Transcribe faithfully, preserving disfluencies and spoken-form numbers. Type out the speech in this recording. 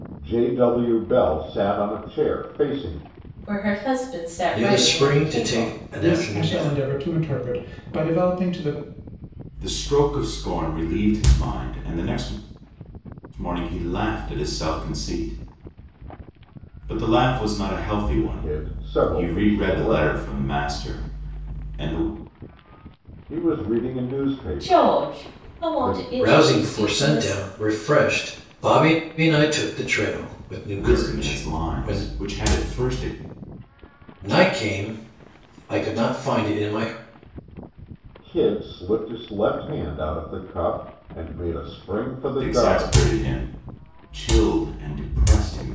J W Bell sat on a chair facing me. Where her husband sat Near right the spring to take an this afternoon. I shall endeavor to interpret by developing to the... The stroke of scorn relieved his mind, and the next morning he laughed at his self-conceit. But the laugh was not a healthy one. He reread the letter from the master, and the... He was reading a newspaper. George, I want to... Rousing for sundown, refreshed, Bobby and I took the trail with new courage. His lines, when which had at first it... Night came, I could not find it in my... Kid slipped his left hand out of the cup and made a spring for the guard. Exasperated him, chilled and depressed him.